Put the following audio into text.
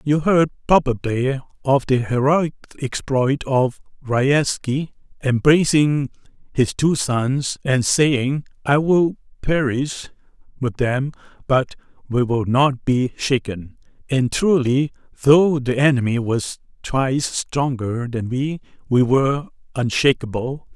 You heard probably of the heroic exploit of Raevski, embracing his 2 sons and saying, "I will perish with them, but we will not be shaken." And truly, though the enemy was twice stronger than we were unshakable.